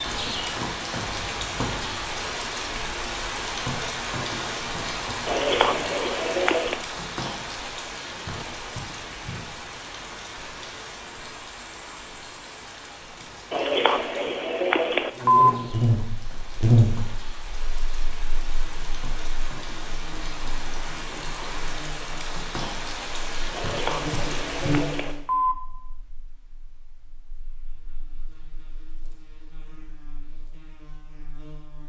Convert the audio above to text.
(no speech)